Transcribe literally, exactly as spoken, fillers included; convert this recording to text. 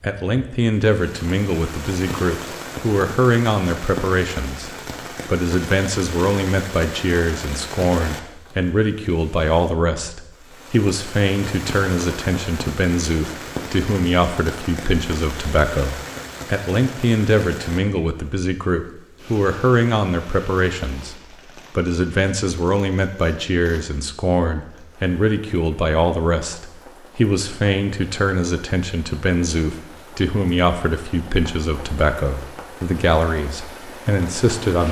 At length he endeavored to mingle with the busy group, who were hurrying on their preparations, but his advances were only met by jeers and scorn, and ridiculed by all the rest. He was fain to turn his attention to Ben-Zoof, to whom he offered a few pinches of tobacco. At length he endeavored to mingle with the busy group, who were hurrying on their preparations, but his advances were only met by jeers and scorn, and ridiculed by all the rest. He was fain to turn his attention to Ben-Zoof, to whom he offered a few pinches of tobacco, of the galleries, and insisted on